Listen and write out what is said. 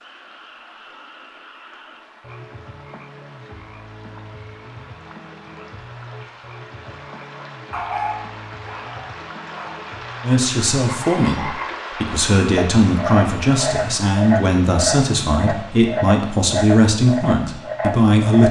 Nurse yourself for me. It was heard the atonement cry for justice, and when thus satisfied, it might possibly rest in quiet, by a little